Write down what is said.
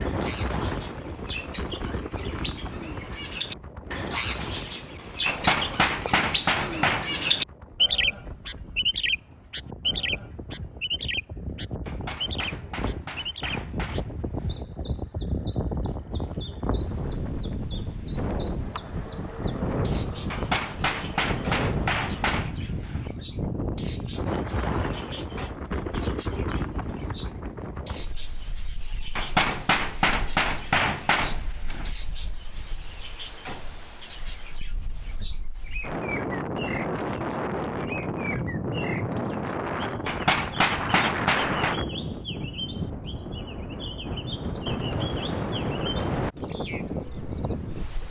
(no speech)